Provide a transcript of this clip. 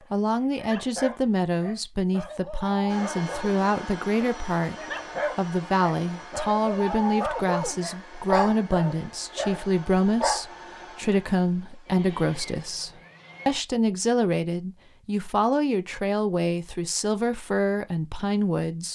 Along the edges of the meadows, beneath the pines, and throughout the greater part of the valley, tall ribbon-leaved grasses grow in abundance, chiefly bromus, triticum, and agrostis. Refreshed and exhilarated, you follow your trail way through silver fir and pine woods,